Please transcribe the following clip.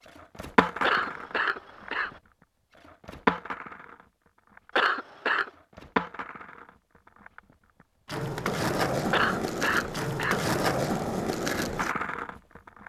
(no speech)